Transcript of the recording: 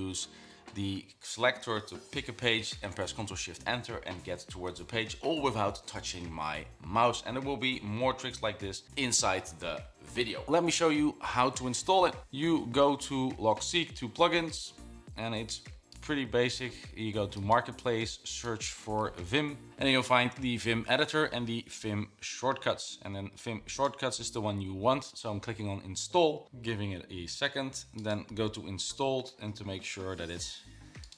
use the selector to pick a page and press Ctrl+Shift+Enter and get towards the page, all without touching my mouse. And there will be more tricks like this inside the video. Let me show you how to install it. You go to Logseek to plugins, and it's pretty basic. You go to Marketplace, search for Vim, and then you'll find the Vim editor and the Vim shortcuts. And then Vim shortcuts is the one you want. So I'm clicking on install, giving it a second, and then go to installed, and to make sure that it's